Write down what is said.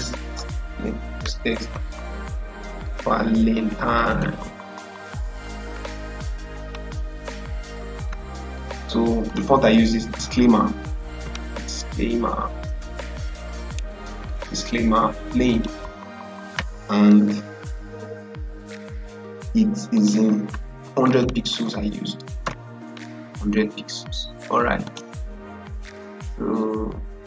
6 Valentine. So the font I use is disclaimer plain, and it is in 100 pixels. I used 100 pixels. All right. So